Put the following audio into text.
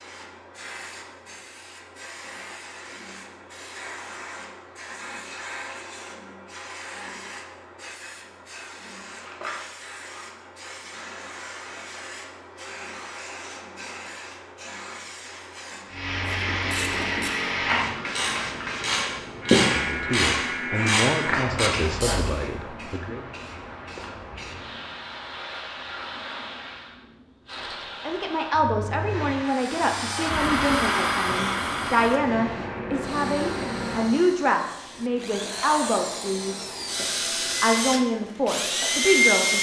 And more Comstock is subdivided. Agree? I look at my elbows every morning when I get up to see how many dimples are coming. Diana is having a new dress made with elbow sleeves. I was only in the 4th. The big girls are